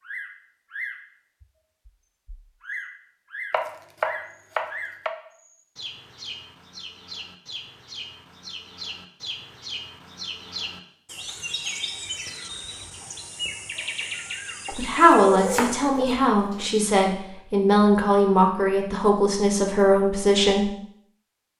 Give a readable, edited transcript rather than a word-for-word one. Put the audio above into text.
"But how, Alexei? Tell me how," she said, in melancholy mockery at the hopelessness of her own position.